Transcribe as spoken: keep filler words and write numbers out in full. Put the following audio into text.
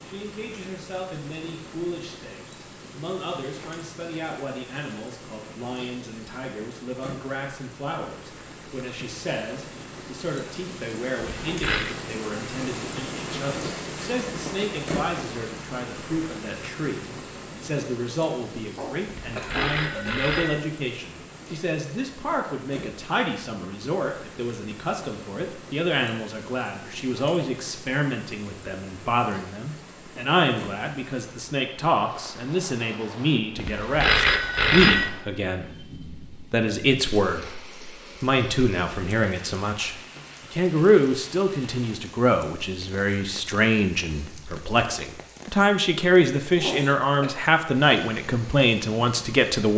She engages herself in many foolish things, among others trying to study out why the animals, called lions and tigers, live on grass and flowers, when, as she says, the sort of teeth they wear would indicate that they were intended to eat each other. She says the snake advises her to try the fruit of that tree, and says the result will be a great and fine and noble education. She says this park would make a tidy summer resort if there was any custom for it. The other animals are glad, for she was always experimenting with them and bothering them. And I am glad because the snake talks, and this enables me to get a rest. We, again. That is its word. Mine too now from hearing it so much. The kangaroo still continues to grow, which is very strange and perplexing. Sometimes she carries the fish in her arms half the night when it complains and wants to get to the